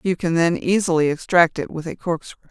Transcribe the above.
You can then easily extract it with a corkscrew.